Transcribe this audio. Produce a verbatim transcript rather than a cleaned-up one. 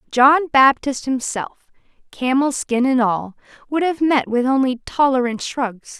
John Baptist himself, camel skin and all, would have met with only tolerant shrugs.